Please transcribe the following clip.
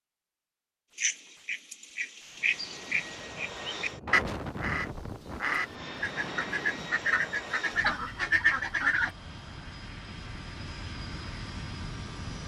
(no speech)